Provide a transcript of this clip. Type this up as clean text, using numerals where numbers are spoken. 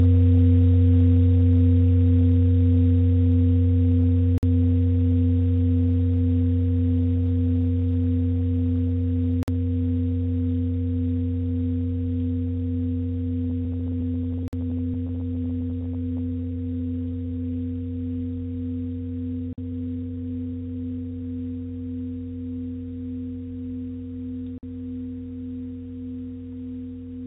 (no speech)